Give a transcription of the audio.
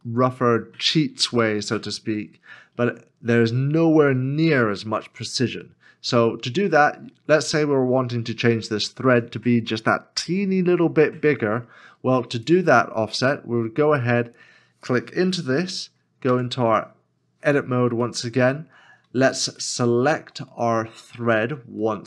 rougher, cheats way, so to speak, but there's nowhere near as much precision. So to do that, let's say we're wanting to change this thread to be just that teeny little bit bigger. Well, to do that offset, we would go ahead, click into this, go into our edit mode once again. Let's select our thread once